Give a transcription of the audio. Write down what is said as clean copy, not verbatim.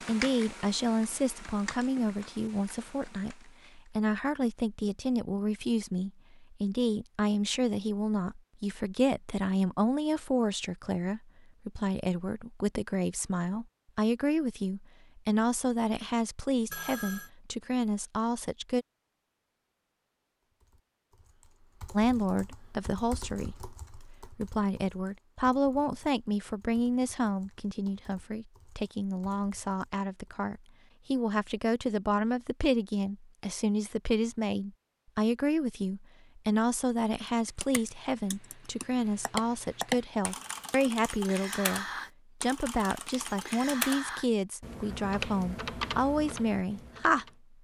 Indeed, I shall insist upon coming over to you once a fortnight, and I hardly think the attendant will refuse me. Indeed, I am sure that he will not." "You forget that I am only a forester, Clara," replied Edward, with a grave smile. "I agree with you, and also that it has pleased Heaven to grant us all such good." "Landlord of the hostelry," replied Edward. "Pablo won't thank me for bringing this home," continued Humphrey, taking the long saw out of the cart. "He will have to go to the bottom of the pit again, as soon as the pit is made." "I agree with you, and also that it has pleased Heaven to grant us all such good health. Very happy little girl. Jump about just like one of these kids we drive home. Always merry. Ha!"